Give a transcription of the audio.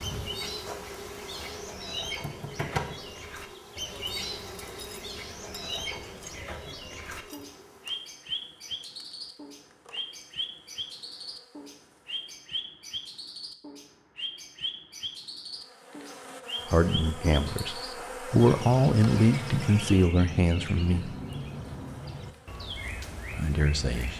Hardened gamblers, who were all in league to conceal their hands from me. I dare say